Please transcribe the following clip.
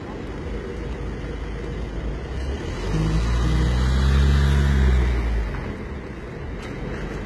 (no speech)